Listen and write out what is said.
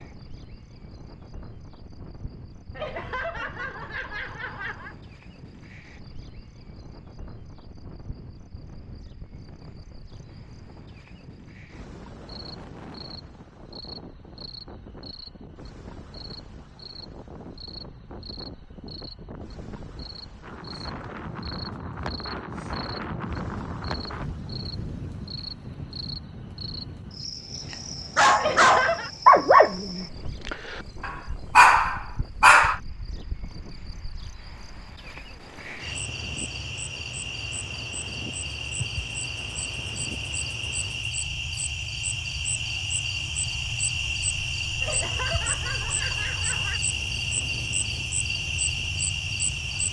(no speech)